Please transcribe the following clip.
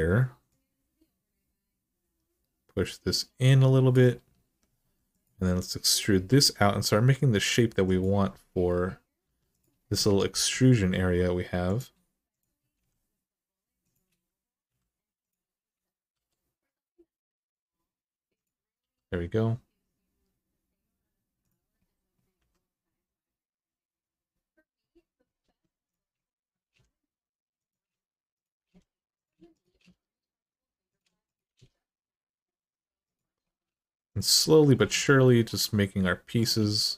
there. Push this in a little bit. And then let's extrude this out and start making the shape that we want for this little extrusion area we have. There we go. And slowly but surely just making our pieces.